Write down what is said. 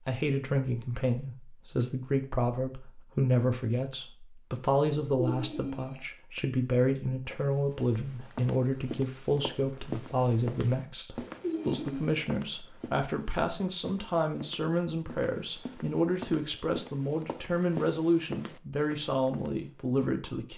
I hate a drinking companion, says the Greek proverb, who never forgets. The follies of the last debauch should be buried in eternal oblivion in order to give full scope to the follies of the next. Those the commissioners, after passing some time in sermons and prayers, in order to express the more determined resolution very solemnly delivered to the king.